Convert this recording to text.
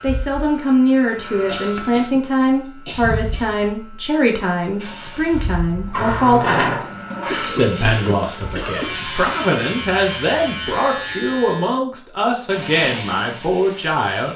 They seldom come nearer to it than planting time, harvest time, cherry time, springtime, or fall time, said Pangloss to the kid. Providence has then brought you amongst us again, my poor child.